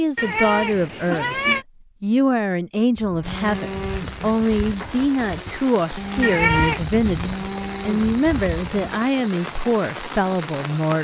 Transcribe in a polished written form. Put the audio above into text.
is a daughter of earth. You are an angel of heaven, only be not too austere in your divinity, and remember that I am a poor, fallible mortal.